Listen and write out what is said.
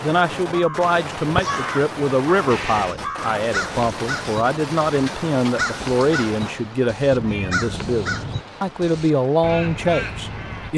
then I shall be obliged to make the trip with a river pilot, I added promptly, for I did not intend that the Floridian should get ahead of me in this business. Likely to be a long chase.